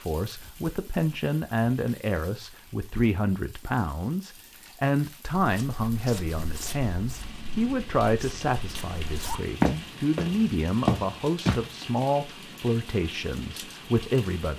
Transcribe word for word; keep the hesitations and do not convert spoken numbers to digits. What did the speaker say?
force with a pension and an heiress with three hundred pounds, and time hung heavy on his hands, he would try to satisfy this craving through the medium of a host of small flirtations with everybody